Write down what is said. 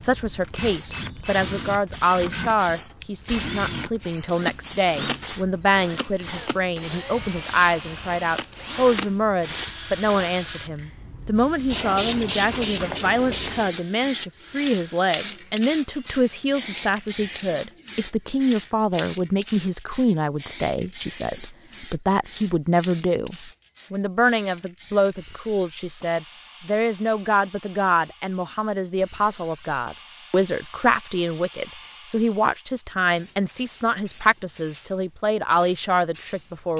Such was her case, but as regards Ali Shar, he ceased not sleeping till next day, when the bang quitted his brain and he opened his eyes and cried out, "O Zumurrud!" but no one answered him. The moment he saw them, the Jackal gave a violent tug and managed to free his leg, and then took to his heels as fast as he could. "If the King your father would make me his queen, I would stay," she said, "but that he would never do." When the burning of the blows had cooled, she said, "There is no God but the God, and Mohammed is the Apostle of God." Wizard, crafty and wicked, so he watched his time and ceased not his practices till he played Ali Shar the trick before